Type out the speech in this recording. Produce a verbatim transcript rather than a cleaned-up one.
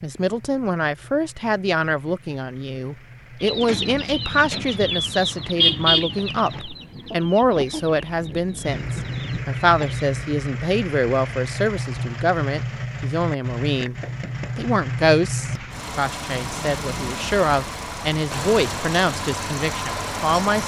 Miss Middleton, when I first had the honor of looking on you, it was in a posture that necessitated my looking up, and morally so it has been since. My father says he isn't paid very well for his services to the government. He's only a Marine. They weren't ghosts. Crosschain said what he was sure of, and his voice pronounced his conviction. While my